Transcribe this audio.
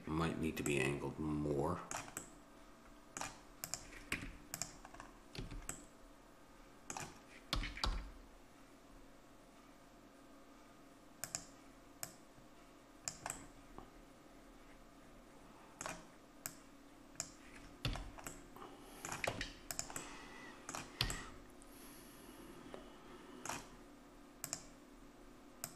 Might need to be angled more.